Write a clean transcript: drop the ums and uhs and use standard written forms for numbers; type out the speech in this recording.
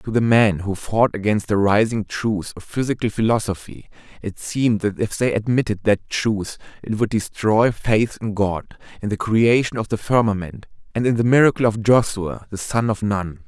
To the men who fought against the rising truths of physical philosophy, it seemed that if they admitted that truth, it would destroy faith in God, in the creation of the firmament, and in the miracle of Joshua, the son of Nun.